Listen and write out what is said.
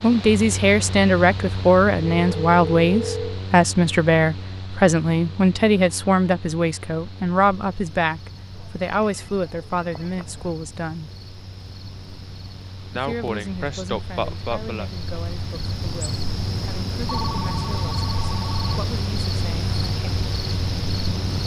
"Won't Daisy's hair stand erect with horror at Nan's wild ways?" asked Mr. Bear, presently, when Teddy had swarmed up his waistcoat and Rob up his back, for they always flew at their father the minute school was done. Now recording, press stop button below. What would he use to say?